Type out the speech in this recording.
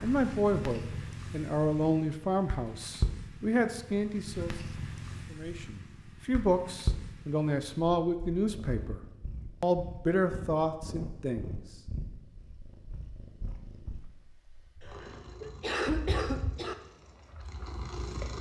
In my boyhood, in our lonely farmhouse, we had scanty sources of information, few books, and only a small weekly newspaper, all bitter thoughts and things.